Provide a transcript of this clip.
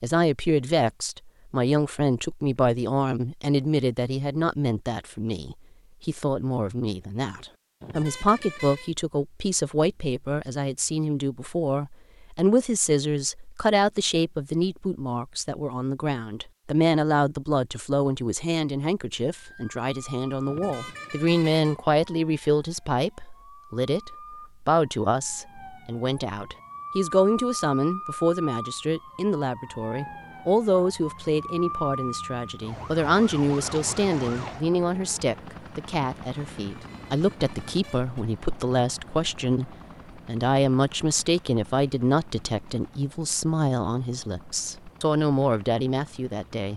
As I appeared vexed, my young friend took me by the arm and admitted that he had not meant that for me. He thought more of me than that. From his pocketbook he took a piece of white paper, as I had seen him do before, and with his scissors cut out the shape of the neat boot marks that were on the ground. The man allowed the blood to flow into his hand and handkerchief and dried his hand on the wall. The green man quietly refilled his pipe, lit it, bowed to us, and went out. He is going to summon, before the magistrate, in the laboratory, all those who have played any part in this tragedy. Mother Anjanou was still standing, leaning on her stick, the cat at her feet. I looked at the keeper when he put the last question, and I am much mistaken if I did not detect an evil smile on his lips. Saw no more of Daddy Matthew that day.